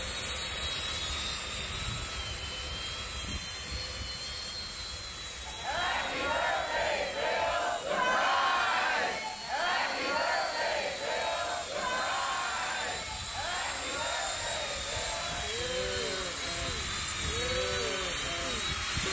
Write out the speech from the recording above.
(no speech)